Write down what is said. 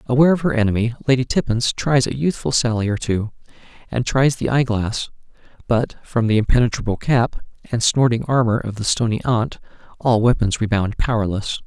Aware of her enemy, Lady Tippins tries a youthful sally or two, and tries the eyeglass, but from the impenetrable cap and snorting armor of the stony aunt, all weapons rebound powerless.